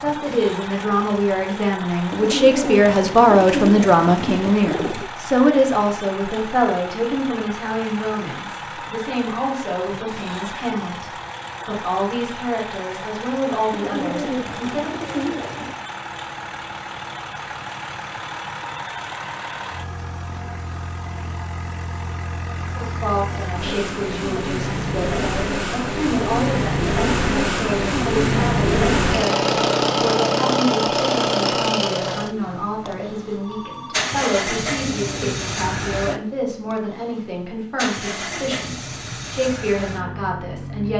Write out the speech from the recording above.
Thus it is in the drama we are examining, which Shakespeare has borrowed from the drama King Lear. So it is also with Othello, taken from an Italian romance. The same also with the famous Hamlet. But all these characters, as well as all the others, instead of false and of Shakespeare's religious display, of Hamlet all events unlike stories fully traveled in the story, or that having been taken from a comedy of an unknown author it has been weakened. Othello perceived the escape of Cassio, and this, more than anything, confirmed his suspicions. Shakespeare has not got this, and yet